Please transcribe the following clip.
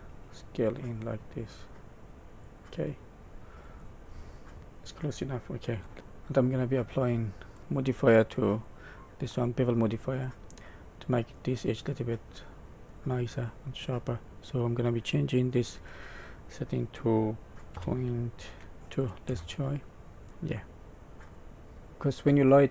scale in like this. Okay, it's close enough. Okay, and I'm gonna be applying modifier to this one, bevel modifier, to make this edge a little bit nicer and sharper. So I'm gonna be changing this setting to 0.2. let's try. Yeah, because when you light